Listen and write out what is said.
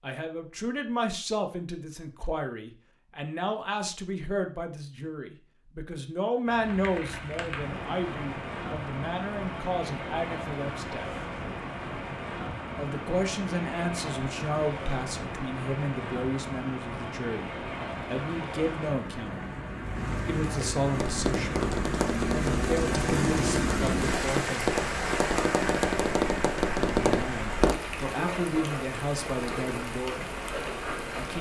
I have obtruded myself into this inquiry, and now ask to be heard by this jury, because no man knows more than I do of the manner and cause of Agatha Webb's death, of the questions and answers which now pass between him and the various members of the jury. I need give no account. It was a solemn decision, and I failed to convince the public. For after leaving the house by the garden door,